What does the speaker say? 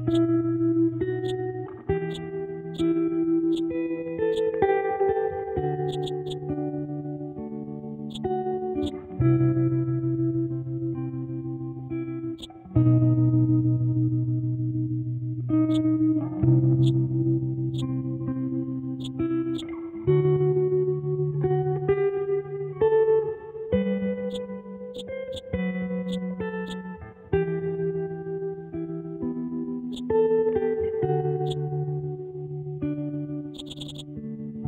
(no speech)